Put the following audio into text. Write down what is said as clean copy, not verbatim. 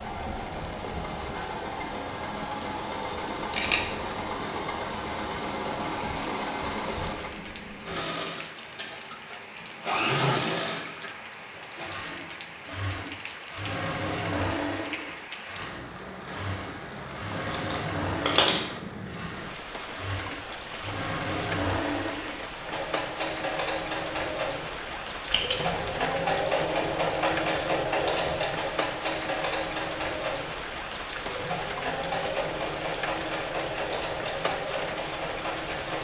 (no speech)